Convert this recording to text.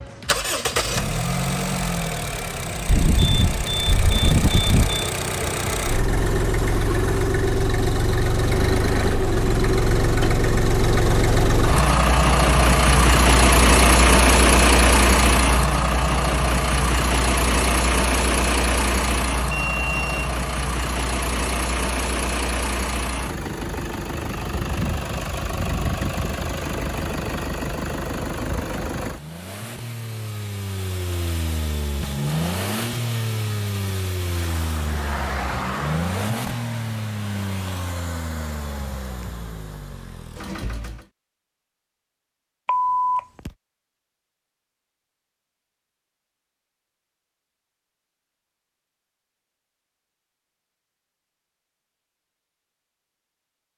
(no speech)